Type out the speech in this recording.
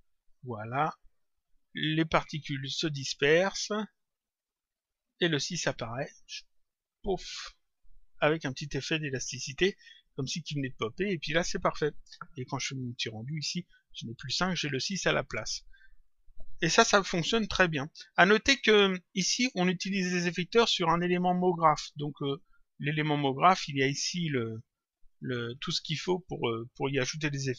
Voilà. Les particules se dispersent. Et le 6 apparaît. Pouf. Avec un petit effet d'élasticité. Comme si qui venait de popper. Et puis là, c'est parfait. Et quand je fais mon petit rendu ici, je n'ai plus le 5, j'ai le 6 à la place. Et ça fonctionne très bien. À noter que ici, on utilise les effecteurs sur un élément MoGraph. Donc, l'élément MoGraph, il y a ici tout ce qu'il faut pour y ajouter des effets.